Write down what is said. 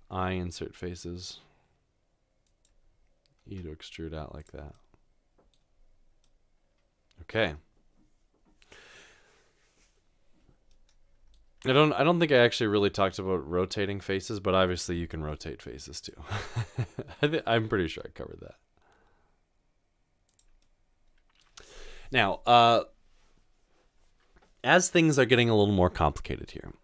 I insert faces. E to extrude out like that. Okay. I don't think I actually really talked about rotating faces, but obviously you can rotate faces too. I'm pretty sure I covered that. Now, as things are getting a little more complicated here,